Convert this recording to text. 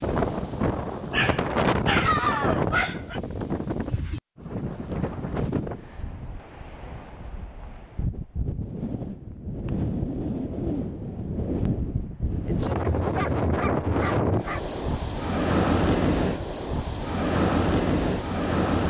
It's just